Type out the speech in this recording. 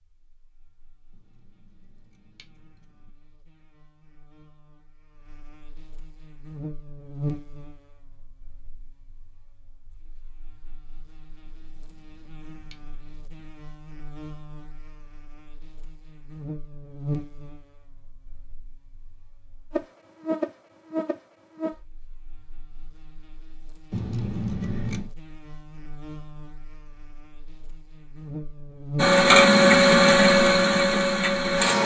(no speech)